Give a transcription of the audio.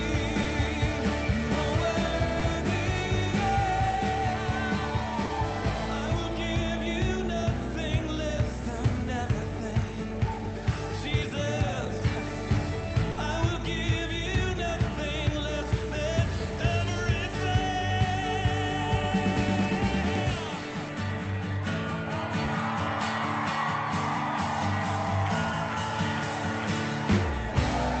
(no speech)